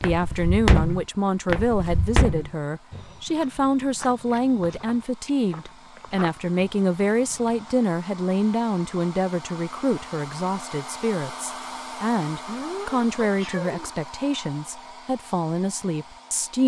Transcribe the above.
The afternoon on which Montraville had visited her, she had found herself languid and fatigued, and after making a very slight dinner had lain down to endeavor to recruit her exhausted spirits, and, contrary to her expectations, had fallen asleep.